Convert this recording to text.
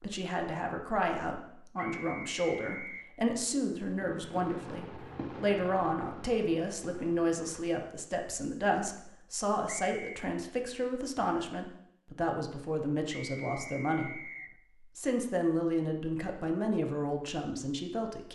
but she had to have her cry out on Jerome's shoulder, and it soothed her nerves wonderfully. Later on, Octavia, slipping noiselessly up the steps in the dusk, saw a sight that transfixed her with astonishment, but that was before the Mitchells had lost their money. Since then, Lillian had been cut by many of her old chums, and she felt it